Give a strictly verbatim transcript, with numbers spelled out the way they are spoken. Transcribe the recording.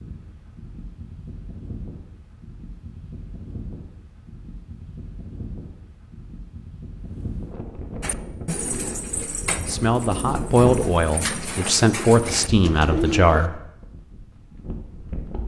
Smelled the hot boiled oil, which sent forth steam out of the jar.